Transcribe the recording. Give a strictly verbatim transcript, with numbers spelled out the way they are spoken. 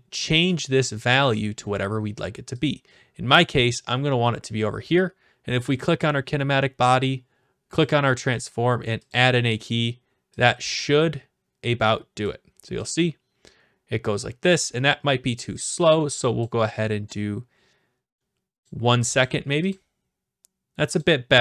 change this value to whatever we'd like it to be. In my case, I'm going to want it to be over here. And if we click on our kinematic body, click on our transform and add in a key, that should about do it. So you'll see it goes like this, and that might be too slow. So we'll go ahead and do one second maybe. That's a bit better.